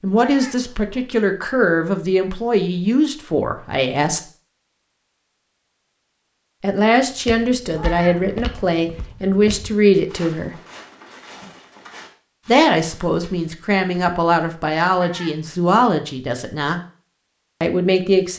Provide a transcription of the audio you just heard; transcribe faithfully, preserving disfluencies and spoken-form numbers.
"What is this particular curve of the employee used for?" I asked. At last she understood that I had written a play and wished to read it to her. "That, I suppose, means cramming up a lot of biology and zoology, does it not?" "It would make the